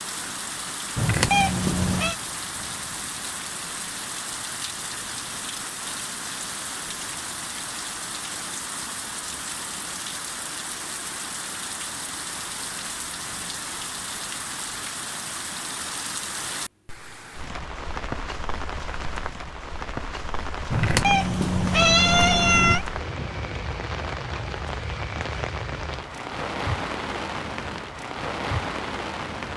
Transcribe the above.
(no speech)